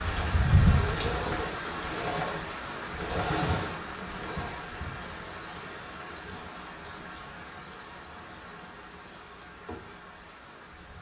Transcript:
(no speech)